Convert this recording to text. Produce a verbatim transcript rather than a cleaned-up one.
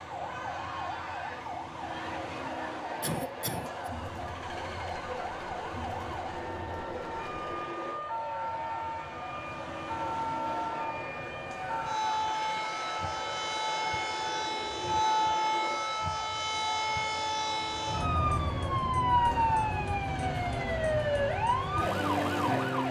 (no speech)